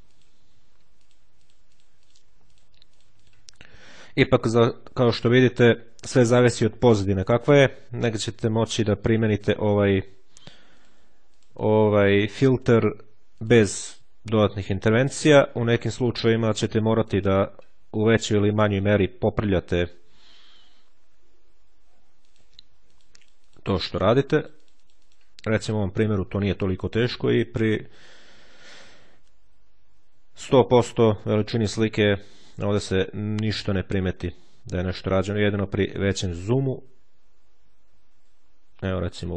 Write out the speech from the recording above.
Ipak, kao što vidite, sve zavisi od pozadine kakva je. Negdje ćete moći da primijenite ovaj filter bez dodatnih intervencija. U nekim slučajevima ćete morati da u većoj ili manjoj meri poprljate to što radite. Recimo u ovom primjeru to nije toliko teško i pri 100% veličini slike ovdje se ništa ne primeti da je nešto rađeno, jedino pri većem zoomu. Evo recimo